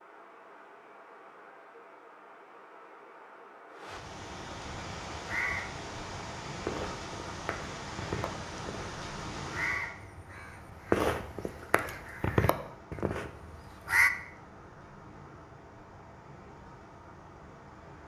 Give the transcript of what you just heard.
(no speech)